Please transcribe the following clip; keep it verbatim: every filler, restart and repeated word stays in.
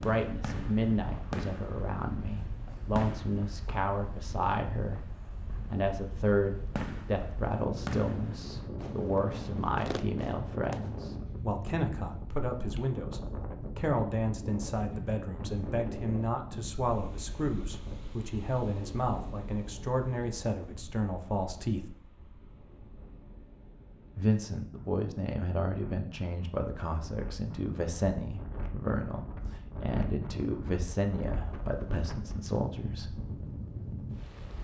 Brightness of midnight was ever around me. Lonesomeness cowered beside her, and as a third death rattled stillness, the worst of my female friends. While Kennicott put up his windows, Carol danced inside the bedrooms and begged him not to swallow the screws, which he held in his mouth like an extraordinary set of external false teeth. Vincent, the boy's name, had already been changed by the Cossacks into Veseni, vernal, and into Visenya by the peasants and soldiers.